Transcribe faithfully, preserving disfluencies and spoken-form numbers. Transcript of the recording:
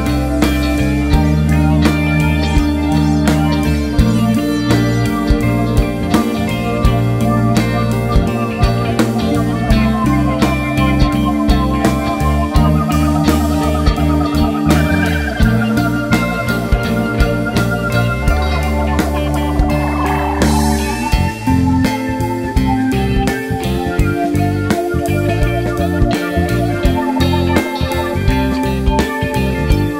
(no speech)